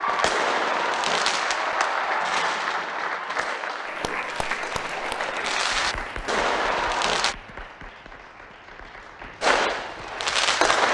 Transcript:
(no speech)